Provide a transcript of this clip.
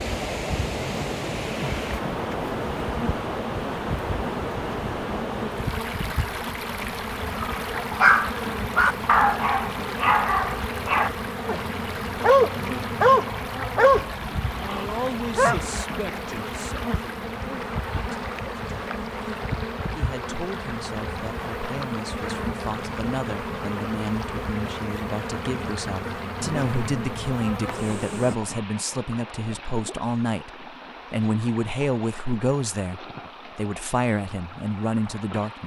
To know who did the killing declared that rebels had been slipping up to his post all night, and when he would hail with "Who goes there?" they would fire at him and run into the darkness.